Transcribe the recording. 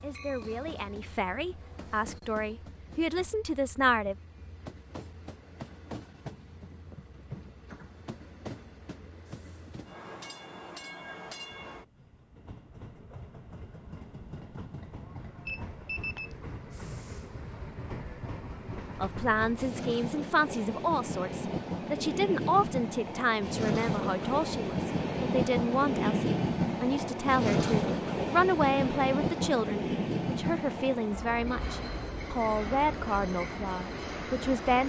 Is there really any fairy? Asked Dory, who had listened to this narrative. Of plans and schemes and fancies of all sorts, that she didn't often take time to remember how tall she was, but they didn't want Elsie, and used to tell her to run away and play with the children, which hurt her feelings very much. Tall red cardinal flower, which was bent